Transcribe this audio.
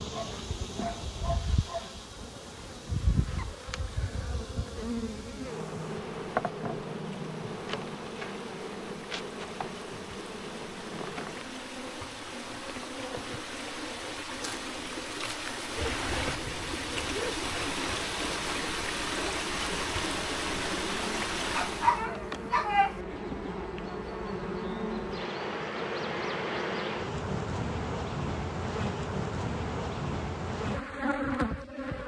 (no speech)